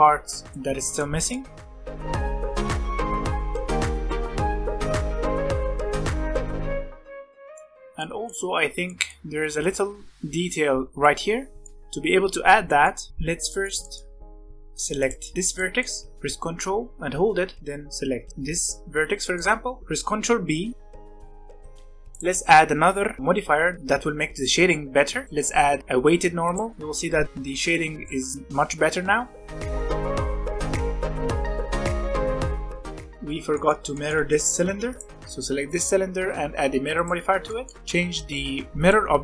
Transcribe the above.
parts that is still missing. And also I think there is a little detail right here. To be able to add that, let's first select this vertex, press Ctrl and hold it, then select this vertex for example, press Ctrl B. Let's add another modifier that will make the shading better. Let's add a weighted normal. You will see that the shading is much better now. We forgot to mirror this cylinder. So select this cylinder and add a mirror modifier to it. Change the mirror